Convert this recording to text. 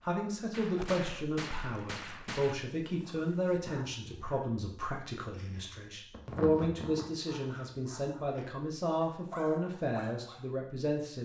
Having settled the question of power, the Bolsheviki turned their attention to problems of practical administration. Conforming to this decision has been sent by the Commissar for Foreign Affairs to the representative